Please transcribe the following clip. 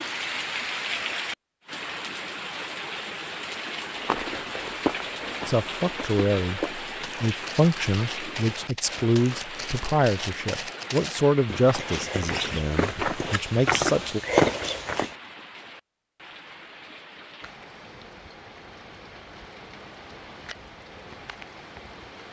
It's a functoriary, a function which excludes proprietorship. What sort of justice is it, then, which makes such...